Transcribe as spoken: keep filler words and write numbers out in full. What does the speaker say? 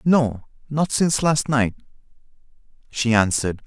No, not since last night, she answered.